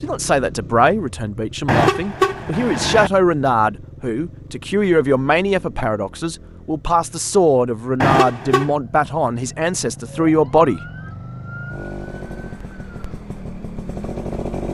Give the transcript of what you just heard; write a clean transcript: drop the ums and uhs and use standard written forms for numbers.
"Do not say that to Bray," returned Beauchamp, laughing. "For here is Chateau Renard, who, to cure you of your mania for paradoxes, will pass the sword of Renard de Montbaton, his ancestor, through your body."